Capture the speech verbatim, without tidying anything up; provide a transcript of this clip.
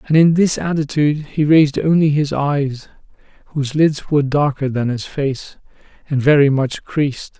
And in this attitude he raised only his eyes, whose lids were darker than his face, and very much creased.